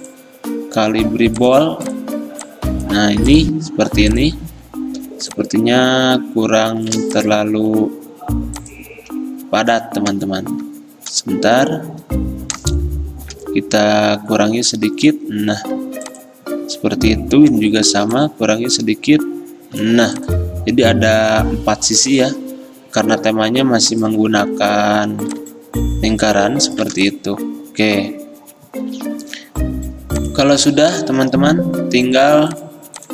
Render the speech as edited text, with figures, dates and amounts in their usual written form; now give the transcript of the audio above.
Calibrable. Nah, ini seperti ini. Sepertinya kurang terlalu padat, teman-teman. Sebentar, kita kurangi sedikit. Nah, seperti itu. Ini juga sama, kurangi sedikit. Nah, jadi ada 4 sisi ya, karena temanya masih menggunakan lingkaran seperti itu. Oke, kalau sudah, teman-teman, tinggal